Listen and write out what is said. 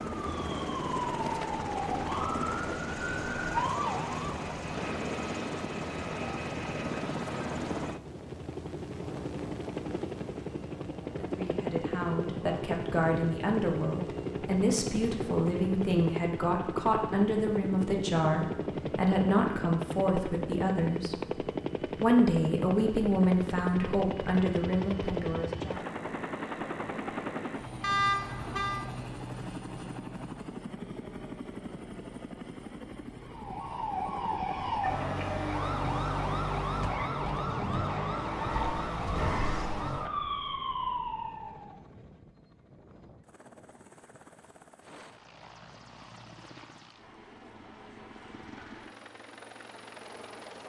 That kept guard in the underworld, and this beautiful living thing had got caught under the rim of the jar, and had not come forth with the others. One day a weeping woman found hope under the rim of Pandora's jar.